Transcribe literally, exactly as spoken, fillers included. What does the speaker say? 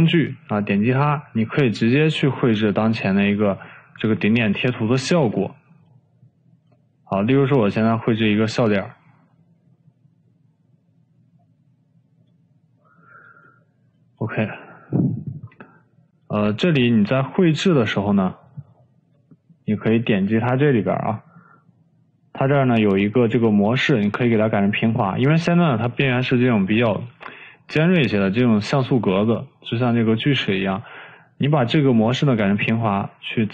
具啊，点击它，你可以直接去绘制当前的一个这个顶点贴图的效果。好，例如说我现在绘制一个笑脸，OK， 呃，这里你在绘制的时候呢，你可以点击它这里边啊，它这儿呢有一个这个模式，你可以给它改成平滑，因为现在呢它边缘是这种比较尖锐一些的这种像素格子，就像这个锯齿一样，你把这个模式呢改成平滑去。